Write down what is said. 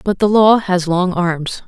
But the law has long arms.